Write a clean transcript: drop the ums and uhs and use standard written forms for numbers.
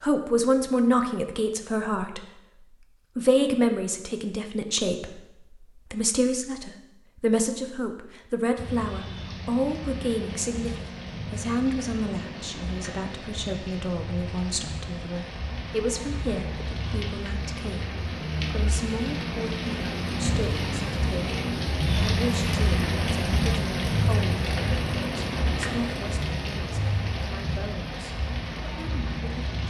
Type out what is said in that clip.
Hope was once more knocking at the gates of her heart. Vague memories had taken definite shape. The mysterious letter, the message of hope, the red flower, all were gaining significance. His hand was on the latch, and he was about to push open the door when Yvonne stopped him with a word. It was from here that the feeble light came, from a small old man who stood beside a table. I wish to see it was a little cold, small voice my bones.